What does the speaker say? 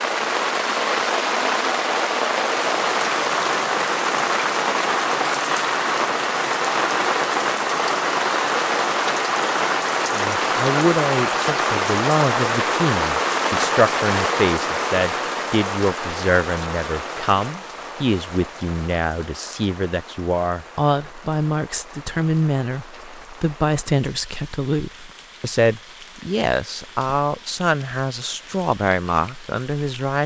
How would I accept the love of the king? He struck her in the face and said, "Did your preserver never come? He is with you now, deceiver that you are." Awed by Mark's determined manner, the bystanders kept aloof. I said, "Yes, our son has a strawberry mark under his right